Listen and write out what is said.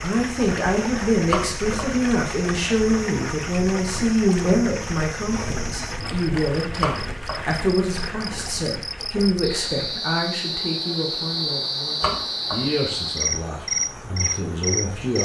I think I have been explicit enough in assuring you that when I see you merit my confidence, you will attend. After what is past, sir, can you expect I should take you upon your word? Years since I've laughed, and if it was over a few